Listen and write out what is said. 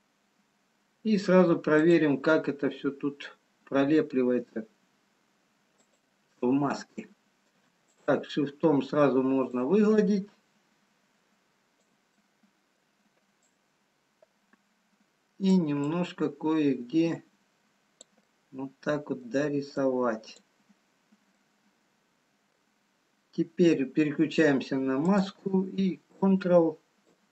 И сразу проверим, как это все тут пролепливается в маске. Так, шрифтом сразу можно выгладить. И немножко кое-где вот так вот дорисовать. Теперь переключаемся на маску и Ctrl